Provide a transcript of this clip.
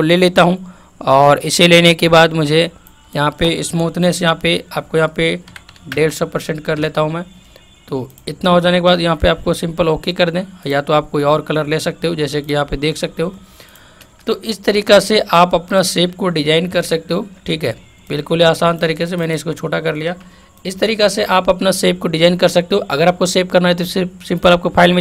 ले लेता हूँ। और इसे लेने के बाद मुझे यहाँ पे स्मूथनेस यहाँ पे आपको यहाँ पे 150% कर लेता हूँ मैं। तो इतना हो जाने के बाद यहाँ पे आपको सिंपल ओके कर दें, या तो आप कोई और कलर ले सकते हो, जैसे कि यहाँ पे देख सकते हो। तो इस तरीक़ा से आप अपना शेप को डिज़ाइन कर सकते हो, ठीक है, बिल्कुल आसान तरीके से। मैंने इसको छोटा कर लिया। इस तरीक़ा से आप अपना शेप को डिज़ाइन कर सकते हो। अगर आपको सेव करना है तो सिंपल आपको फाइल में